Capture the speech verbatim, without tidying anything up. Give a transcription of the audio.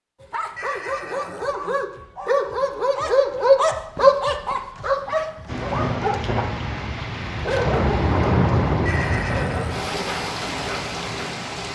(no speech)